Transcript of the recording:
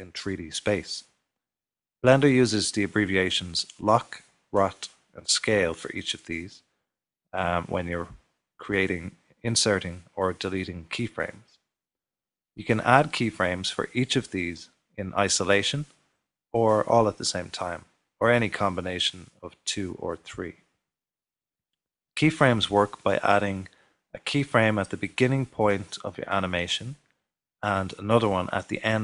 in 3D space. Blender uses the abbreviations lock, rot, and scale for each of these when you're creating, inserting, or deleting keyframes. You can add keyframes for each of these in isolation or all at the same time, or any combination of 2 or 3. Keyframes work by adding a keyframe at the beginning point of your animation and another one at the end